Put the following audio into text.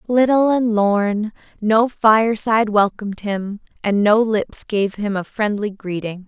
Little and lorn, no fireside welcomed him, and no lips gave him a friendly greeting.